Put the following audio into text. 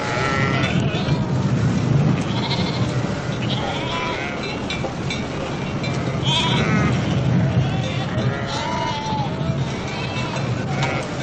(no speech)